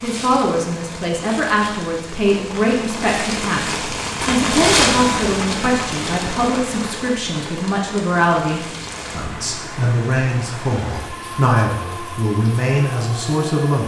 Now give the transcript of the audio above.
His followers in this place ever afterwards paid great respect to cats, and supported the hospital in question by public subscriptions with much liberality. And the reigns for Nile will remain as a source of loan